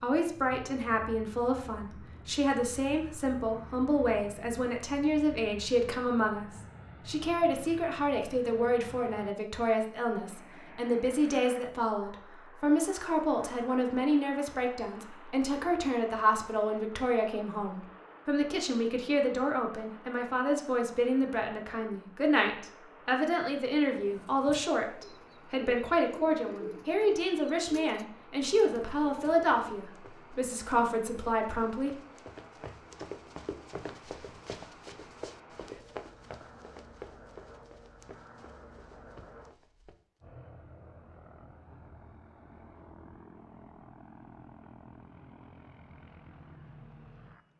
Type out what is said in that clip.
Always bright and happy and full of fun, she had the same simple, humble ways as when at 10 years of age she had come among us. She carried a secret heartache through the worried fortnight of Victoria's illness and the busy days that followed, for Mrs. Carr-Boldt had one of many nervous breakdowns and took her turn at the hospital when Victoria came home. From the kitchen we could hear the door open and my father's voice bidding the Breton a kindly "Good night." Evidently the interview, although short, had been quite a cordial one. Harry Deane's a rich man, and she was a pal of Philadelphia, Mrs. Crawford supplied promptly.